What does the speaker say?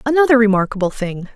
Another remarkable thing